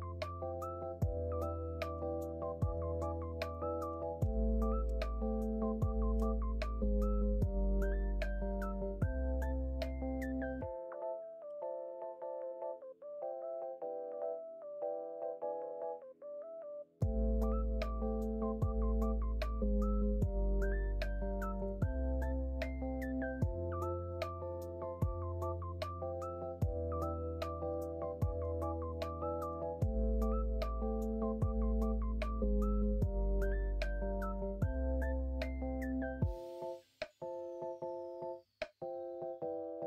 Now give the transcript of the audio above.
(no speech)